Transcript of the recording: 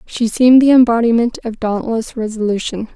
She seemed the embodiment of dauntless resolution.